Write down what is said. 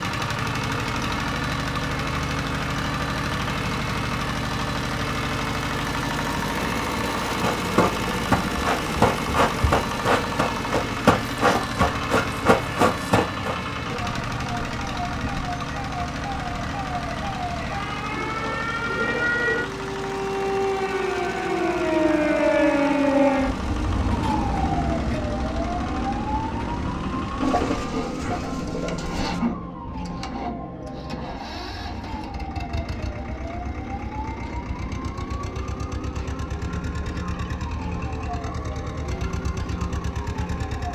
(no speech)